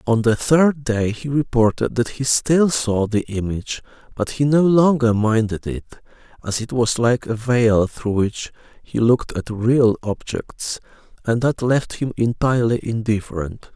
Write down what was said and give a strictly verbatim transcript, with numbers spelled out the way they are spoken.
On the third day he reported that he still saw the image, but he no longer minded it, as it was like a veil through which he looked at real objects, and that left him entirely indifferent.